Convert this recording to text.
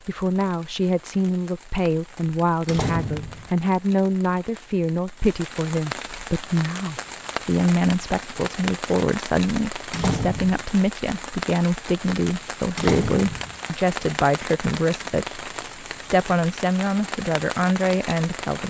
Before now she had seen him look pale and wild and haggard, and had known neither fear nor pity for him. But now... The young man in spectacles moved forward suddenly, and stepping up to Mitya, began with dignity, though hurriedly, suggested by a tripping Briskovic. Stepan and Semyon, the driver Andrei, and Calvin